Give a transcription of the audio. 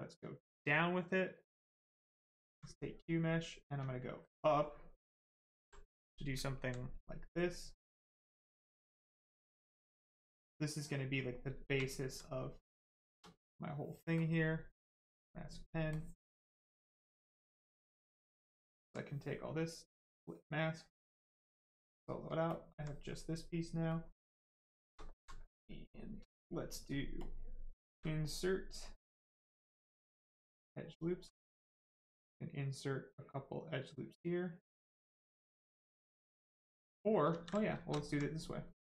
Let's go down with it. Let's take QMesh, and I'm going to go up to do something like this. This is going to be like the basis of my whole thing here. Mask pen. I can take all this, flip mask, solo it out. I have just this piece now. And let's do insert edge loops and insert a couple edge loops here. Or, oh yeah, well, let's do it this way.